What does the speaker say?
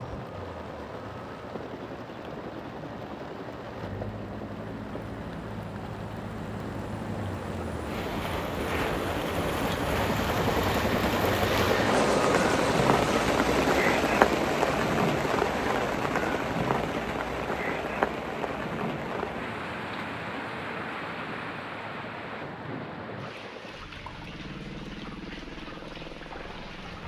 (no speech)